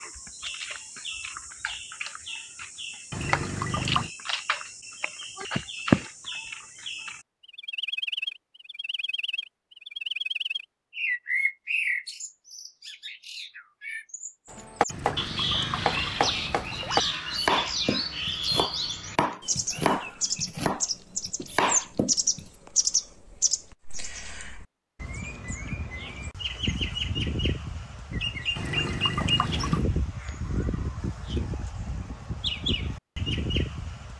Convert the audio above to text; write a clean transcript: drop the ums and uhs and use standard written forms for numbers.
(no speech)